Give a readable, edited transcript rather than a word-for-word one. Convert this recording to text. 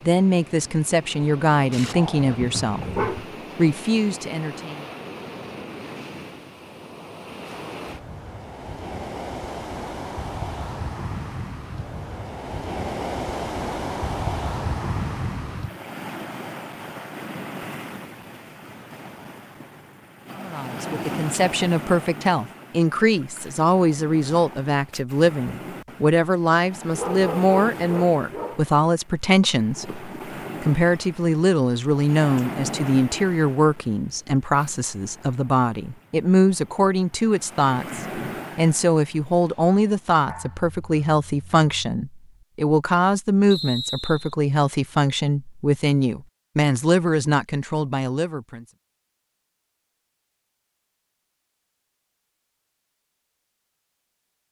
Then make this conception your guide in thinking of yourself. Refuse to entertain. With the conception of perfect health. Increase is always a result of active living. Whatever lives must live more and more. With all its pretensions, comparatively little is really known as to the interior workings and processes of the body. It moves according to its thoughts, and so if you hold only the thoughts of perfectly healthy function, it will cause the movements of perfectly healthy function within you. Man's liver is not controlled by a liver principle.